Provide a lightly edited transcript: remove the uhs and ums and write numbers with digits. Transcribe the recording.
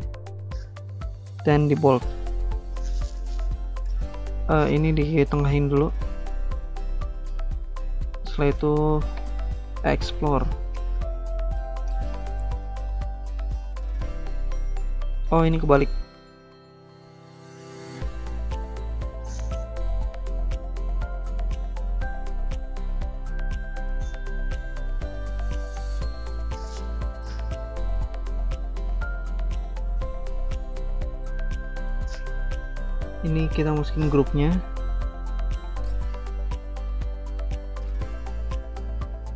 dan di bold. Ini ditengahin dulu. Setelah itu explore. Oh, ini kebalik. Ini kita masukin grupnya.